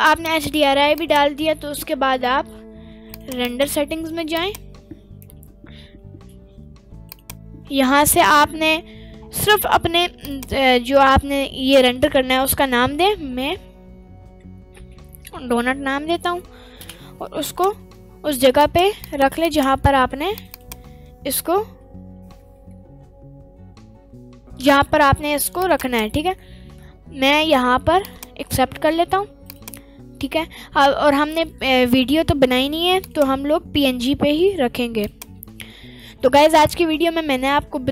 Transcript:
आपने HDRI भी डाल दिया तो उसके बाद आप रेंडर सेटिंग्स में जाएं। यहाँ से आपने सिर्फ अपने जो आपने ये रेंडर करना है उसका नाम दें। मैं डोनट नाम देता हूँ और उसको उस जगह पे रख ले जहाँ पर आपने इसको रखना है। ठीक है, मैं यहाँ पर एक्सेप्ट कर लेता हूँ। ठीक है, और हमने वीडियो तो बनाई नहीं है तो हम लोग PNG पे ही रखेंगे। तो गाइज आज की वीडियो में मैंने आपको